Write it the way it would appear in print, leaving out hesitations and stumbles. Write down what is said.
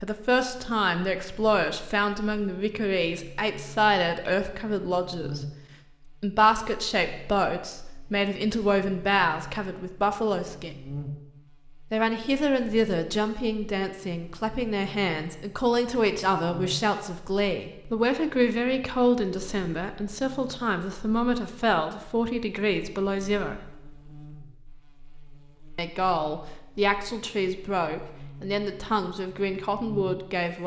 For the first time, the explorers found among the Vickery's 8-sided, earth-covered lodges and basket-shaped boats made of interwoven boughs covered with buffalo skin. They ran hither and thither, jumping, dancing, clapping their hands, and calling to each other with shouts of glee. The weather grew very cold in December, and several times the thermometer fell to 40 degrees below zero. Their goal, the axle trees broke, and then the tongues of green cottonwood gave way.